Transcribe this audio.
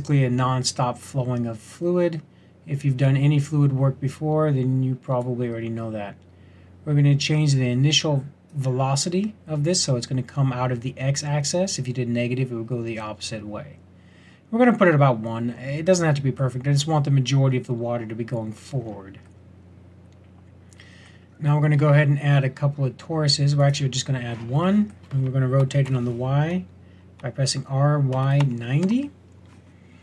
basically a non-stop flowing of fluid. If you've done any fluid work before, then you probably already know that. We're going to change the initial velocity of this, so it's going to come out of the x-axis. If you did negative, it would go the opposite way. We're going to put it about 1. It doesn't have to be perfect. I just want the majority of the water to be going forward. Now we're going to go ahead and add a couple of toruses. We're actually just going to add 1, and we're going to rotate it on the Y by pressing R, Y, 90.